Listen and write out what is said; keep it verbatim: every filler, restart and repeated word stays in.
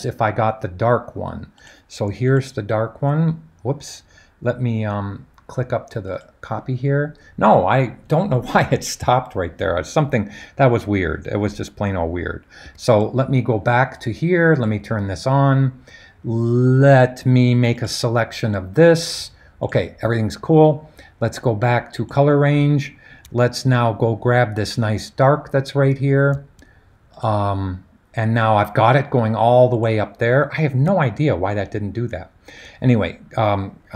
if I got the dark one. So here's the dark one. Whoops. Let me um, click up to the copy here. No, I don't know why it stopped right there. It's something that was weird. It was just plain old weird. So let me go back to here. Let me turn this on. Let me make a selection of this. Okay, everything's cool. Let's go back to color range. Let's now go grab this nice dark that's right here. Um, and now I've got it going all the way up there. I have no idea why that didn't do that. Anyway, um,